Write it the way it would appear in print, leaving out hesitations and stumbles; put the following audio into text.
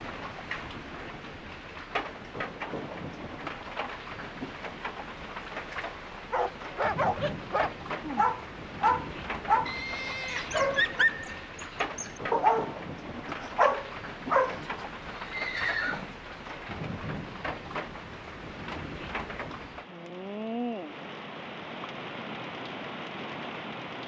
(no speech)